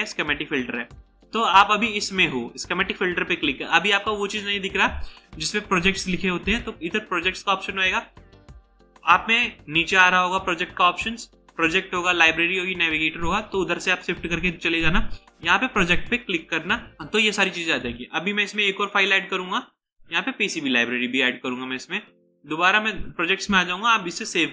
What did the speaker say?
Schematic filter है। तो आप अभी इसमें हो, स्कीमेटिक फिल्टर पे क्लिक है। अभी आपका वो चीज नहीं दिख रहा जिसमें प्रोजेक्ट्स लिखे होते हैं, तो इधर प्रोजेक्ट्स का ऑप्शन होएगा। आप में नीचे आ रहा होगा प्रोजेक्ट का ऑप्शंस, प्रोजेक्ट होगा, लाइब्रेरी होगी, नेविगेटर होगा, तो उधर से आप शिफ्ट करके चले जाना, यहाँ पे प्रोजेक्ट पे क्लिक करना, तो ये सारी चीजें आ जाएगी। अभी मैं इसमें एक और फाइल ऐड करूंगा, यहाँ पे पीसीबी लाइब्रेरी भी ऐड करूंगा मैं इसमें। दोबारा मैं प्रोजेक्ट्स में आ जाऊंगा, आप इसे सेव